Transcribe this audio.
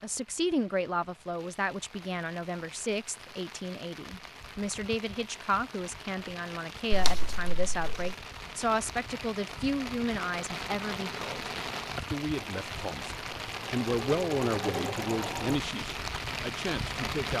A succeeding great lava flow was that which began on November 6, 1880. Mr. David Hitchcock, who was camping on Mauna Kea at the time of this outbreak, saw a spectacle that few human eyes had ever beheld. After we had left Tomsk and were well on our way towards Benisheesh, I chanced to take out